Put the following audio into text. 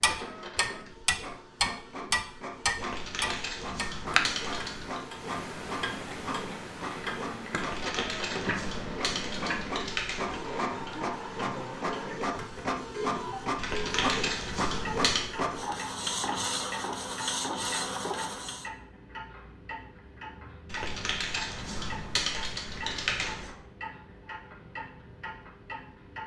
(no speech)